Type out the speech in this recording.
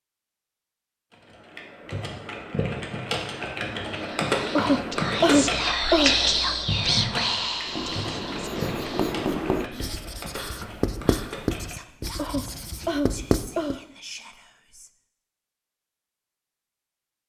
(no speech)